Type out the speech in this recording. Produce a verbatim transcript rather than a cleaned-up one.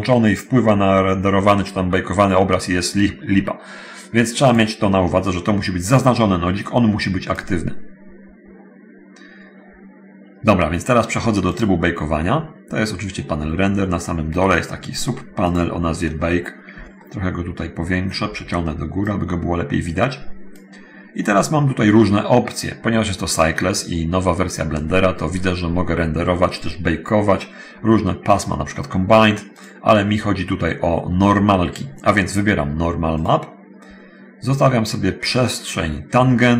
i wpływa na renderowany czy tam bajkowany obraz i jest lipa. Więc trzeba mieć to na uwadze, że to musi być zaznaczony nodzik, on musi być aktywny. Dobra, więc teraz przechodzę do trybu bajkowania. To jest oczywiście panel render. Na samym dole jest taki subpanel o nazwie bake. Trochę go tutaj powiększę, przeciągnę do góry, aby go było lepiej widać. I teraz mam tutaj różne opcje. Ponieważ jest to Cycles i nowa wersja Blendera, to widzę, że mogę renderować, czy też bake'ować różne pasma, na przykład Combined, ale mi chodzi tutaj o normalki. A więc wybieram Normal Map, zostawiam sobie przestrzeń Tangent,